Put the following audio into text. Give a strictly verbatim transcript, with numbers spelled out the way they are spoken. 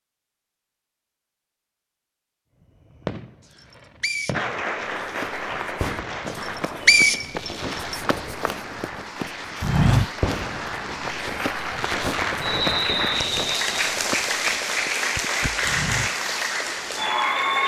(no speech)